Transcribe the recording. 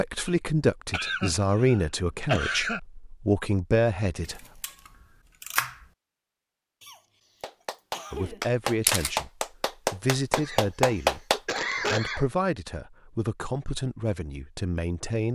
respectfully conducted Tsarina to a carriage, walking bareheaded, with every attention, visited her daily, and provided her with a competent revenue to maintain